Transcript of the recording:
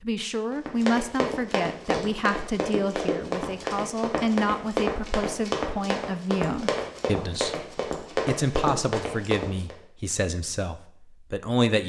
To be sure, we must not forget that we have to deal here with a causal and not with a purposive point of view. Forgiveness. It's impossible to forgive me, he says himself, but only that